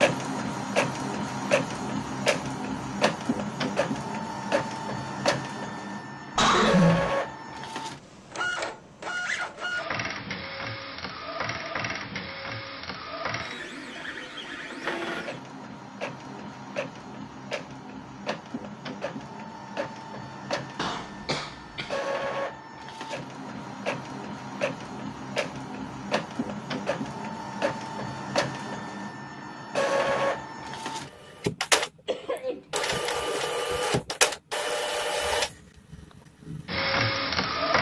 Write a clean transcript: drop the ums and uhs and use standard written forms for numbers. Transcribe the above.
(no speech)